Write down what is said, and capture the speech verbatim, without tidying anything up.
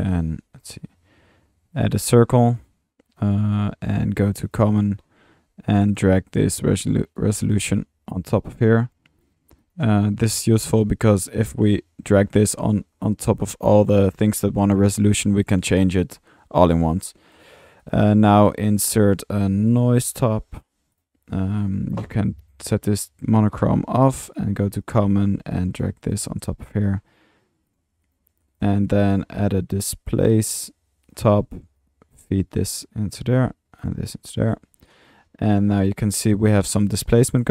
and let's see, add a circle uh, and go to common and drag this resolu resolution on top of here. Uh, this is useful because if we drag this on, on top of all the things that want a resolution, we can change it all in once. Uh, now insert a noise top. Um, you can set this monochrome off and go to common and drag this on top of here. And then add a displace top, feed this into there and this into there. And now you can see we have some displacement